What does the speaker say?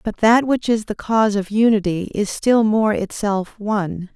But that which is the cause of unity is still more itself one.